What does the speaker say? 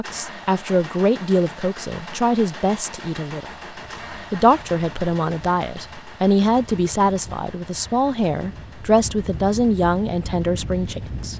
Fox, after a great deal of coaxing, tried his best to eat a little. The doctor had put him on a diet, and he had to be satisfied with a small hare dressed with a dozen young and tender spring chickens.